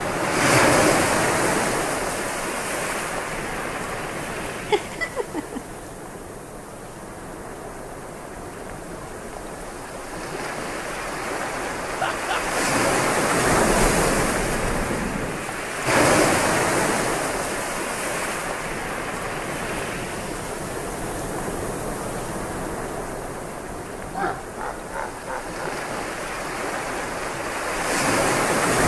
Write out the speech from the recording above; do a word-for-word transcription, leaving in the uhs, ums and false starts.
(no speech)